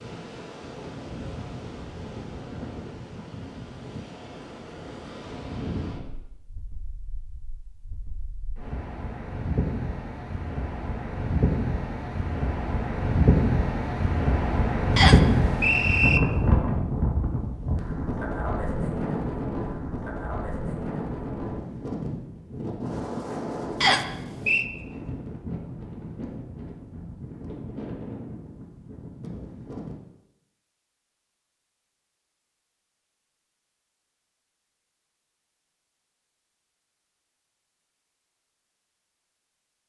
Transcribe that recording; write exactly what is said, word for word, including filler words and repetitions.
(no speech)